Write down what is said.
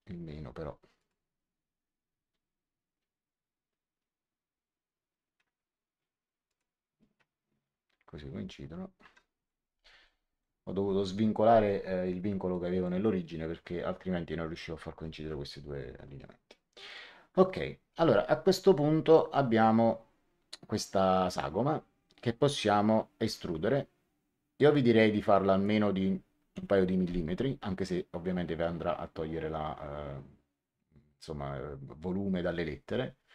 il meno però. Così coincidono. Ho dovuto svincolare il vincolo che avevo nell'origine perché altrimenti non riuscivo a far coincidere questi due allineamenti. Ok, allora a questo punto abbiamo questa sagoma che possiamo estrudere. Io vi direi di farla almeno di un paio di millimetri, anche se ovviamente vi andrà a togliere la insomma volume dalle lettere,